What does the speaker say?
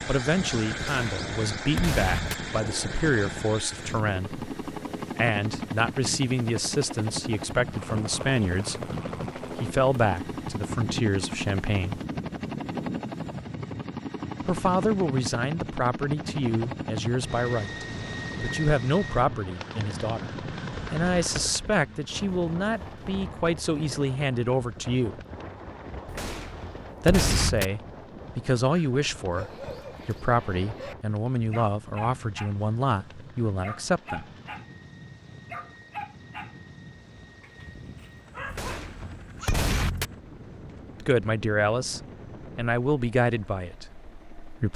but eventually Condor was beaten back by the superior force of Turenne, and, not receiving the assistance he expected from the Spaniards, he fell back to the frontiers of Champagne. Her father will resign the property to you as yours by right, but you have no property in his daughter, and I suspect that she will not be quite so easily handed over to you. That is to say, because all you wish for, your property and a woman you love, are offered you in one lot, you will not accept them. Good, my dear Alice, and I will be guided by it.